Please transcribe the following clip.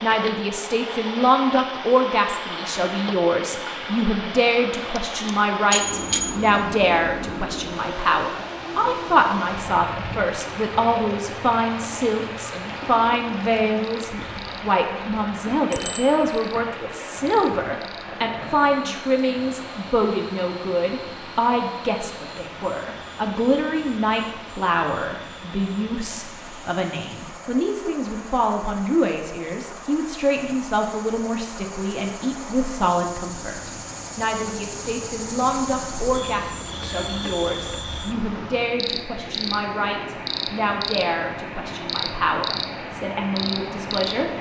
Neither the estates in Languedoc or Gascony shall be yours. You have dared to question my right, now dare to question my power. I thought when I saw them first, with all those fine silks and fine veils, why, ma'amselle, their veils were worked with silver, and fine trimmings boded no good. I guessed what they were, a glittering night flower, the use of a name. When these things would fall upon Drouet's ears, he would straighten himself a little more stiffly and eat with solid comfort. Neither the estates in Languedoc or Gascony shall be yours. You have dared to question my right, now dare to question my power, said Emily with displeasure.